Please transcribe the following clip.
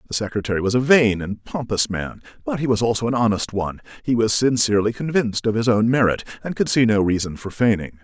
The secretary was a vain and pompous man, but he was also an honest one. He was sincerely convinced of his own merit, and could see no reason for feigning.